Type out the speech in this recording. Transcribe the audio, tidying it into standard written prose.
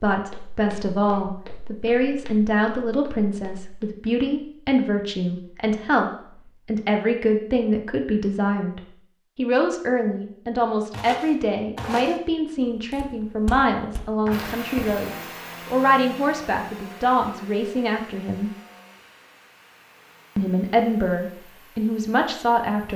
But, best of all, the fairies endowed the little princess with beauty and virtue and health and every good thing that could be desired. He rose early, and almost every day might have been seen tramping for miles along the country roads, or riding horseback with his dogs racing after him. In Edinburgh, and he was much sought after